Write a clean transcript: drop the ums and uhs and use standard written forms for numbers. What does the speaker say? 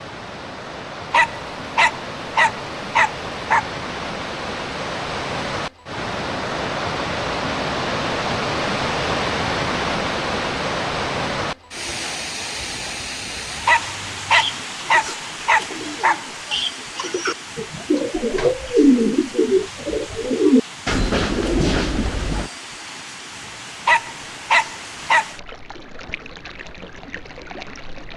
(no speech)